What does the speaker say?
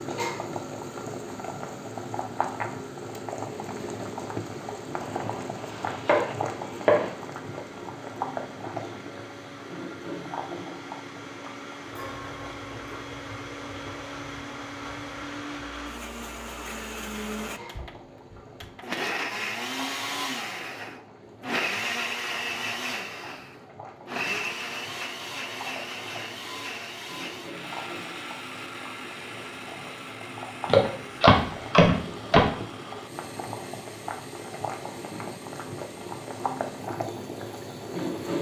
(no speech)